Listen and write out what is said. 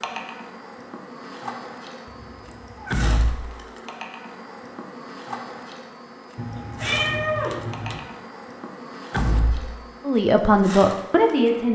Upon the boat. One of the